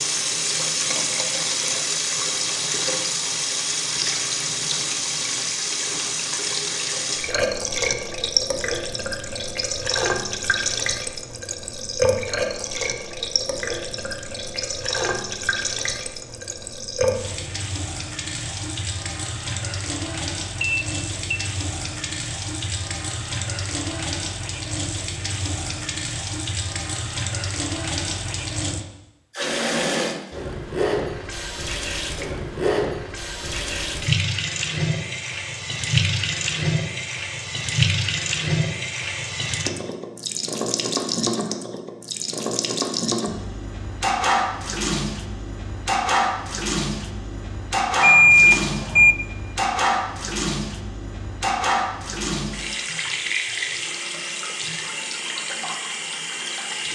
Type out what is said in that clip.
(no speech)